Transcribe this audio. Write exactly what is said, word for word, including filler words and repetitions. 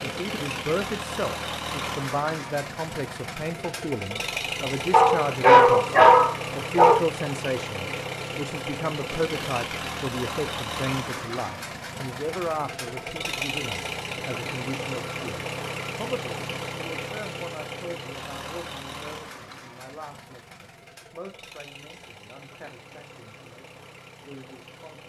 It is birth itself which combines that complex of painful feeling, of a discharge of impulse, of physical sensation, which has become the prototype for the effect of danger to life, and is ever after repeated within us as a condition of fear. Probably, it will turn what I told you about walking in nervousness in my last lecture. Most fragmented and unsatisfactory information, where it is